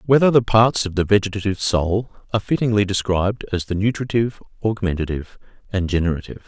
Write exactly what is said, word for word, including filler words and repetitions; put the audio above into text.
Whether the parts of the vegetative soul are fittingly described as the nutritive, augmentative, and generative.